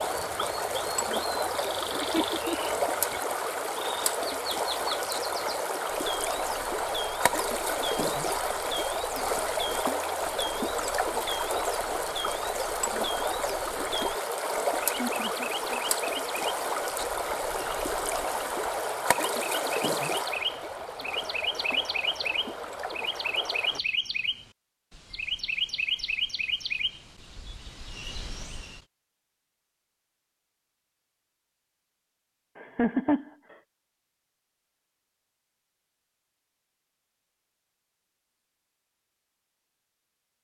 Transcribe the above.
(no speech)